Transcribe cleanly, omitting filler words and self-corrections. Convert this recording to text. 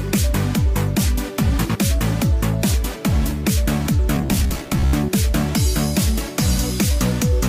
(no speech)